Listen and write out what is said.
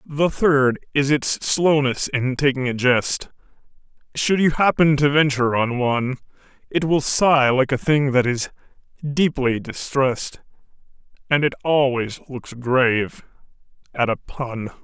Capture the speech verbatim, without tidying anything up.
The third is its slowness in taking a jest. Should you happen to venture on one, it will sigh like a thing that is deeply distressed, and it always looks grave at a pun.